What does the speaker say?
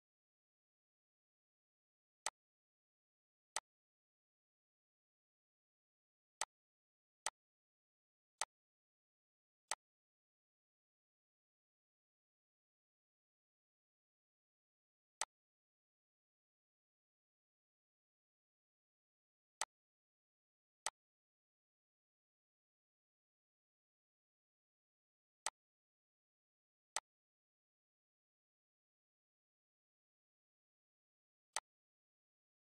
(no speech)